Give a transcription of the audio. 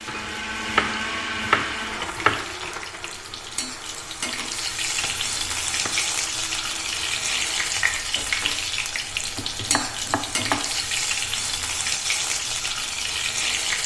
(no speech)